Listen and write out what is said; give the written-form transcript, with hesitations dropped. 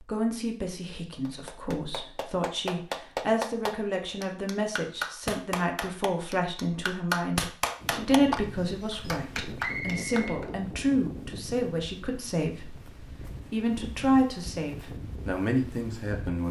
Go and see Bessie Higgins, of course, thought she, as the recollection of the message sent the night before flashed into her mind. She did it because it was right, and simple, and true to save where she could save. Even to try to save. Now many things happen when